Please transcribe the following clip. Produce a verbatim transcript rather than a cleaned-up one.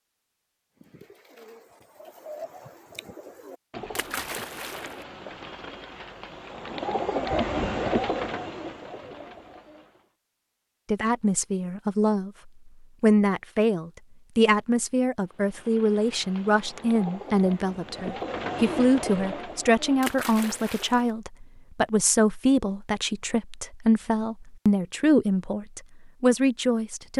Atmosphere of love. When that failed, the atmosphere of earthly relation rushed in and enveloped her. He flew to her, stretching out her arms like a child, but was so feeble that she tripped and fell, and their true import was rejoiced to